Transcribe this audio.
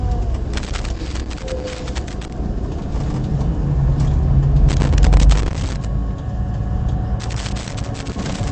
(no speech)